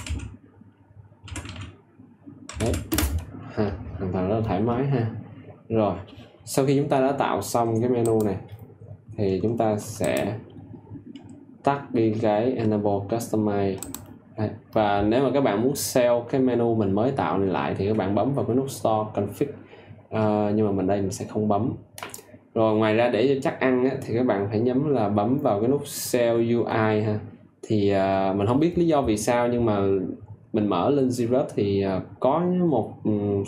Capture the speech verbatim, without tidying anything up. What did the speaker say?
Đấy, ha, hoàn toàn rất là thoải mái ha. Rồi sau khi chúng ta đã tạo xong cái menu này thì chúng ta sẽ tắt đi cái Enable Customize. Đấy. Và nếu mà các bạn muốn save cái menu mình mới tạo này lại thì các bạn bấm vào cái nút Store Config, uh, nhưng mà mình đây mình sẽ không bấm. Rồi ngoài ra để cho chắc ăn á, thì các bạn phải nhấn là bấm vào cái nút Save u i ha. Thì uh, mình không biết lý do vì sao nhưng mà mình mở lên Zrub thì uh, có một um,